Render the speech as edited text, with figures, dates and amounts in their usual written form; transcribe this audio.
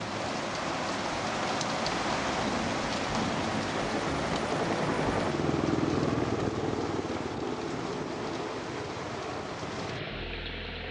(no speech)